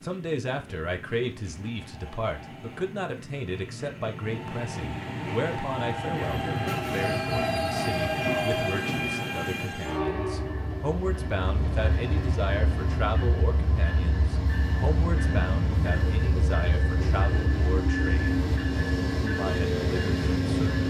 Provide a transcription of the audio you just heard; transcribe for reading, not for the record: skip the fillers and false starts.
Some days after, I craved his leave to depart, but could not obtain it except by great pressing, whereupon I farewelled him, and fared forth to the city, with virtues and other companions. Homewards bound, without any desire for travel or companions. Homewards bound, without any desire for travel or trade. By a delivered from Sir